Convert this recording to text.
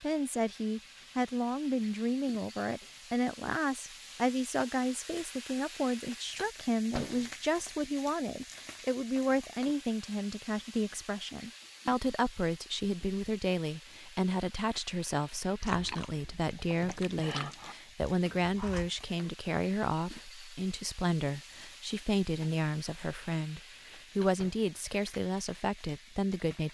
Finn said he had long been dreaming over it, and at last, as he saw Guy's face looking upwards, it struck him that it was just what he wanted. It would be worth anything to him to catch the expression. Melted upwards she had been with her daily, and had attached herself so passionately to that dear, good lady, that when the grand barouche came to carry her off into splendor, she fainted in the arms of her friend, who was indeed scarcely less affected than the good-natured